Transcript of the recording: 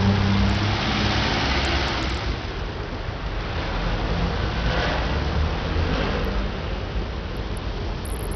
(no speech)